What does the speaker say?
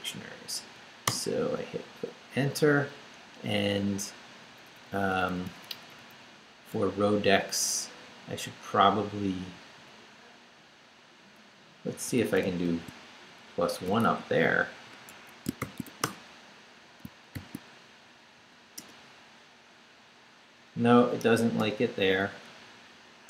commissioners. So I hit enter, and for Rhodex, I should probably, let's see if I can do +1 up there. No, it doesn't like it there.